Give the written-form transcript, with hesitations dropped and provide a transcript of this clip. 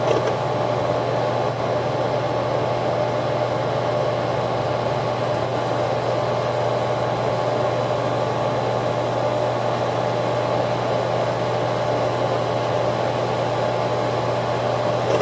(no speech)